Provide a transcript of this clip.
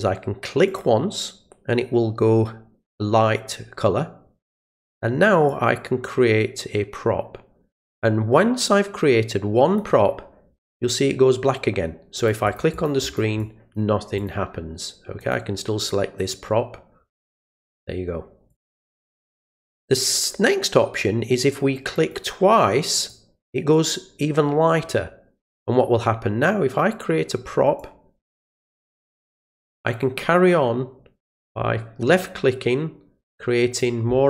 I can click once and it will go light color. And now I can create a prop. And once I've created one prop, you'll see it goes black again. So if I click on the screen, nothing happens. Okay, I can still select this prop. There you go. The next option is if we click twice, it goes even lighter. And what will happen now, if I create a prop, I can carry on by left clicking, creating more